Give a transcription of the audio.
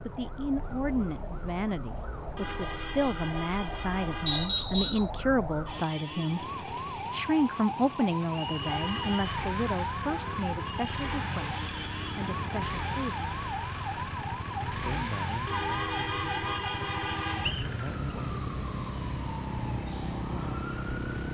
But the inordinate vanity, which was still the mad side of him and the incurable side of him, shrank from opening the leather bag unless the widow first made a special request and a special favor. "Stand by and let me go."